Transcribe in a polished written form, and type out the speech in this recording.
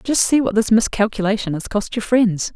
Just see what this miscalculation has cost your friends.